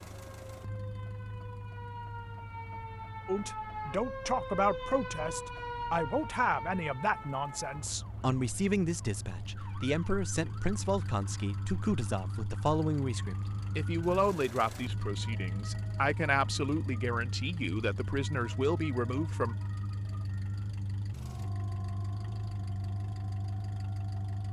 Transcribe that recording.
Don't talk about protest. I won't have any of that nonsense. On receiving this dispatch, the Emperor sent Prince Volkonsky to Kutuzov with the following rescript. If you will only drop these proceedings, I can absolutely guarantee you that the prisoners will be removed from...